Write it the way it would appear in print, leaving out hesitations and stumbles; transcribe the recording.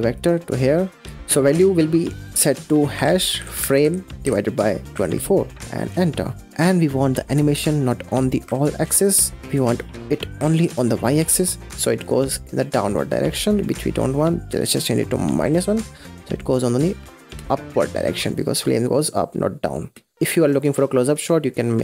vector to here. So value will be set to hash frame divided by 24 and enter. And we want the animation not on the all axis, we want it only on the y axis, so it goes in the downward direction, which we don't want. Let's just change it to -1, so it goes on the upward direction because flame goes up, not down. If you are looking for a close-up shot, you can